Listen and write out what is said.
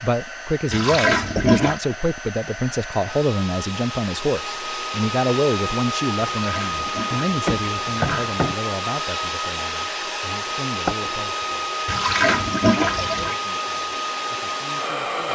But quick as he was not so quick but that the princess caught hold of him as he jumped on his horse, and he got away with one shoe left in her hand. And then he said he was going to tell them a little about that beautiful woman, and he explained the real cause of it.